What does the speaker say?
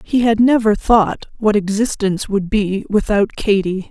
He had never thought what existence would be without Katie.